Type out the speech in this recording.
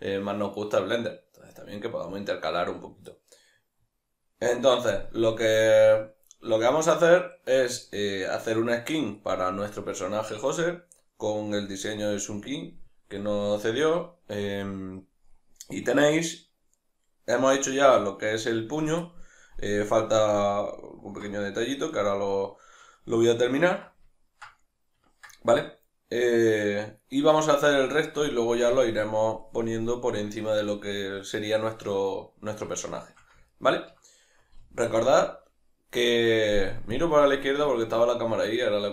más nos gusta el Blender. Entonces también que podamos intercalar un poquito. Entonces, lo que vamos a hacer es hacer una skin para nuestro personaje José con el diseño de Sun King que nos cedió. Y hemos hecho ya lo que es el puño. Falta un pequeño detallito que ahora lo voy a terminar. ¿Vale? Y vamos a hacer el resto y luego ya lo iremos poniendo por encima de lo que sería nuestro personaje. ¿Vale? Recordad que miro para la izquierda porque estaba la cámara ahí, ahora la